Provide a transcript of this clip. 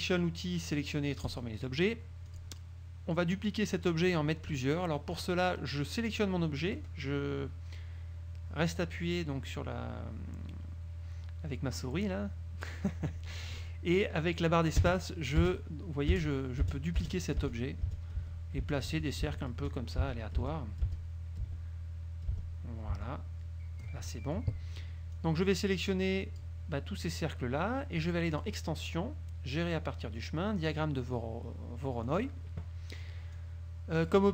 outil, sélectionner et transformer les objets. On va dupliquer cet objet et en mettre plusieurs. Alors pour cela, je sélectionne mon objet, je reste appuyé donc sur avec ma souris là, et avec la barre d'espace, vous voyez, je peux dupliquer cet objet et placer des cercles un peu comme ça, aléatoires. Voilà, là c'est bon. Donc je vais sélectionner tous ces cercles là et je vais aller dans Extension, gérer à partir du chemin, diagramme de Voronoi. Comme